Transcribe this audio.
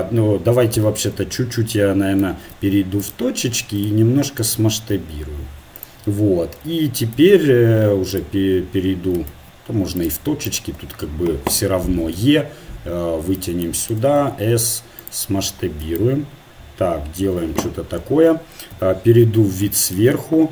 Ну, давайте вообще-то чуть-чуть я, наверное, перейду в точечки и немножко смасштабирую. Вот. И теперь уже перейду, то можно и в точечки, тут как бы все равно вытянем сюда, S, смасштабируем. Так, делаем что-то такое. Перейду в вид сверху.